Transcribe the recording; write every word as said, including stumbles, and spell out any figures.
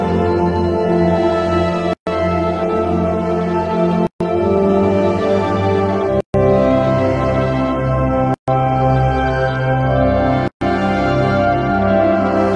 (no speech)